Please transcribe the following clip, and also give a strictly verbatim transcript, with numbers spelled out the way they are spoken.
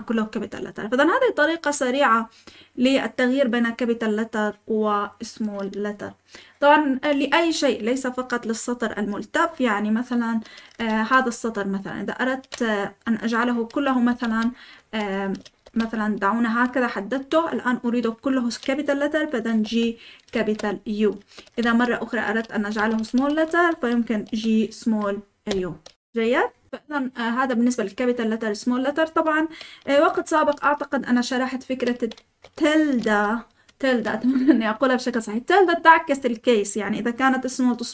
كله كابيتال لتر. فإذا هذه طريقة سريعة للتغيير بين كابيتال لتر وسمول لتر. طبعا لأي شيء ليس فقط للسطر الملتف، يعني مثلا آه هذا السطر مثلا إذا أردت آه أن أجعله كله مثلا آه مثلا دعونا هكذا حددته، الآن أريده كله كابيتال لتر فإذا جي كابيتال يو. إذا مرة أخرى أردت أن أجعله سمول لتر فيمكن جي سمول يو. جيد؟ فإذا آه هذا بالنسبة للكابيتال لتر سمول لتر. طبعا آه وقت سابق أعتقد أنا شرحت فكرة التلدا. تلدا أتمنى أني أقولها بشكل صحيح. تلدا تعكس الكيس، يعني إذا كانت سمول